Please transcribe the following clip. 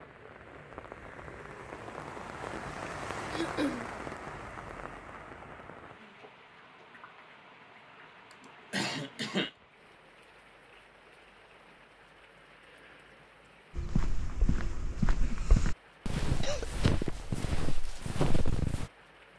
(no speech)